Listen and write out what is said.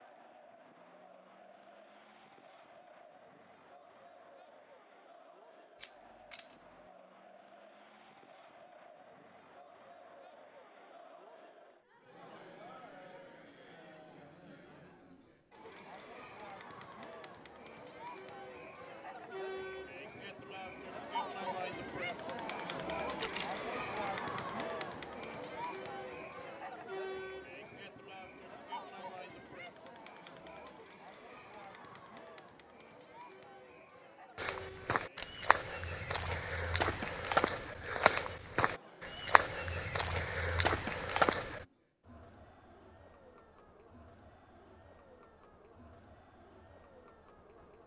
(no speech)